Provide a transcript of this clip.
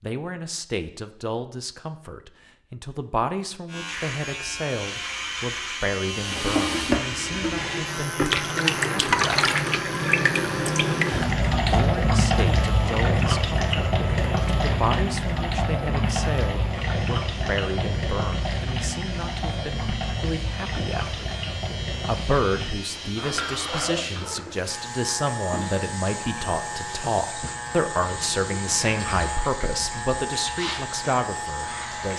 They were in a state of dull discomfort until the bodies from which they had exhaled were buried and burned, and they seemed not to have been particularly They were in a state of dull discomfort until the bodies from which they had exhaled were buried and burned, and they seemed not to have been particularly happy after. A bird whose thievish disposition suggested to someone that it might be taught to talk. Other arts serving the same high purpose, but the discreet lexicographer does